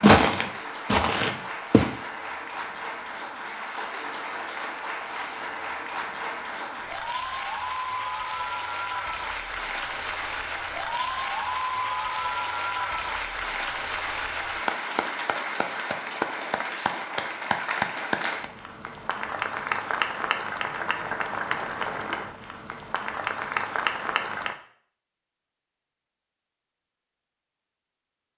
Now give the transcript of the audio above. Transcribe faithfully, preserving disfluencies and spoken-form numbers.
(no speech)